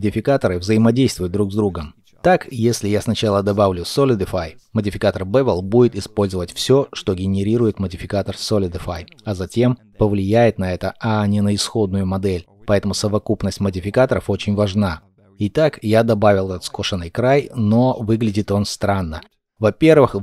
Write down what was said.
модификаторы взаимодействуют друг с другом. Так, если я сначала добавлю Solidify, модификатор Bevel будет использовать все, что генерирует модификатор Solidify, а затем повлияет на это, а не на исходную модель. Поэтому совокупность модификаторов очень важна. Итак, я добавил этот скошенный край, но выглядит он странно. Во-первых,